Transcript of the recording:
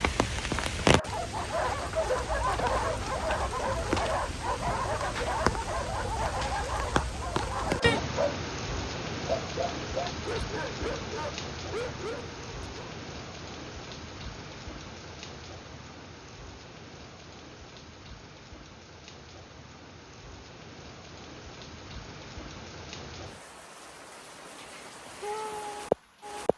(no speech)